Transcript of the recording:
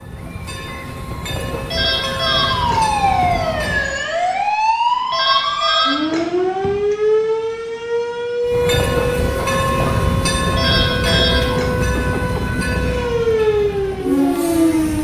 (no speech)